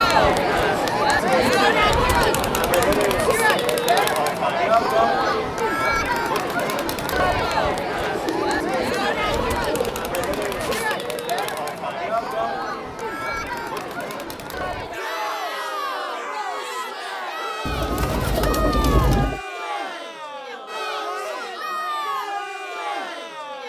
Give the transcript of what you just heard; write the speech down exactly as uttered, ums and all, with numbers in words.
(no speech)